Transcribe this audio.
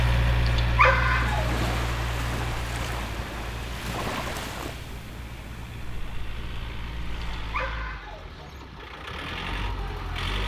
(no speech)